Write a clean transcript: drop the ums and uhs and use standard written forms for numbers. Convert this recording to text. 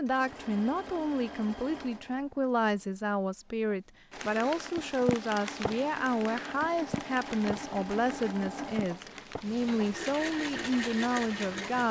doctrine not only completely tranquilizes our spirit, but also shows us where our highest happiness or blessedness is, namely solely in the knowledge of God.